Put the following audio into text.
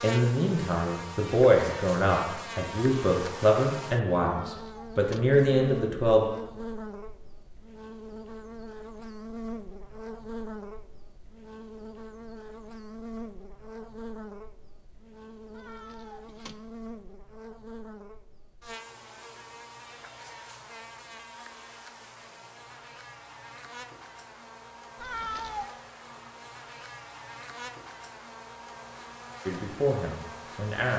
In the meantime the boy had grown up, and he was both clever and wise. But near the end of the 12 before him, and asked,